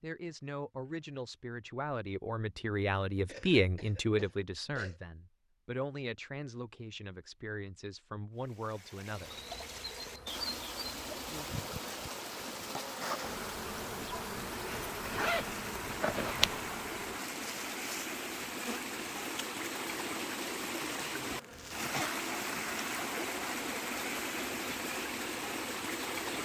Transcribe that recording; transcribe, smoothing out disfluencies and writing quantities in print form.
There is no original spirituality or materiality of being intuitively discerned then, but only a translocation of experiences from one world to another.